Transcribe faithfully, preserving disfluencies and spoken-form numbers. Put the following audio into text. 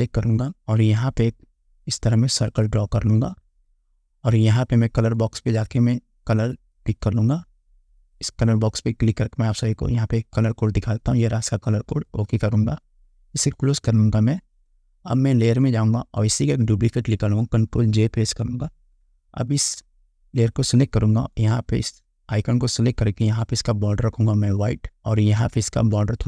Click करूँगा और यहाँ पे इस तरह मैं सर्कल ड्रॉ कर लूँगा और यहाँ पे मैं कलर बॉक्स पे जाके मैं कलर पिक कर लूँगा। इस कलर बॉक्स पे क्लिक करके मैं आप सभी को यहाँ पे कलर कोड दिखाता हूँ। ये रहा इसका कलर कोड, ओके करूँगा, इसे क्लोज कर लूँगा मैं। अब मैं लेयर में जाऊँगा और इसी का एक डुप्लीकेट क्लिक करूँगा, कंट्रोल जे प्रेस करूँगा। अब इस लेयर को सिलेक्ट करूँगा, यहाँ पे इस आइकन को सिलेक्ट करके यहाँ पे इसका बॉर्डर रखूँगा मैं वाइट और यहाँ पे इसका बॉर्डर